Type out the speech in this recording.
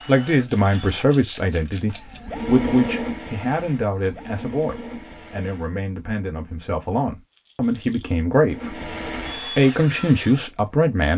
Like this, the mine preserved its identity, with which he had endowed it as a boy, and it remained dependent on himself alone. From it he became grave. A conscientious, upright man